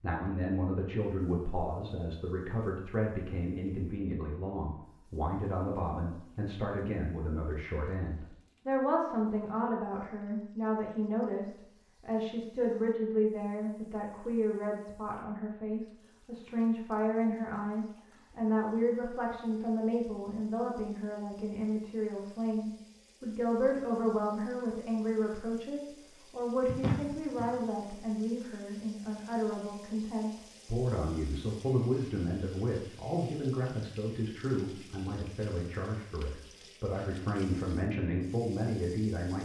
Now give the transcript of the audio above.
Now and then one of the children would pause as the recovered thread became inconveniently long, wind it on the bobbin, and start again with another short end. There was something odd about her, now that he noticed, as she stood rigidly there with that queer red spot on her face, a strange fire in her eyes, and that weird reflection from the maple enveloping her like an immaterial flame. Would Gilbert overwhelm her with angry reproaches, or would he simply rise up and leave her in unutterable contempt? Poured on you, so full of wisdom and of wit, all given gratis, though 'tis true, I might have fairly charged for it. But I refrained from mentioning full many a deed I might